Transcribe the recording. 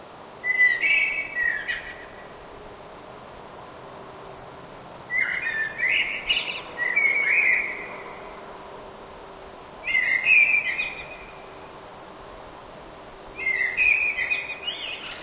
(no speech)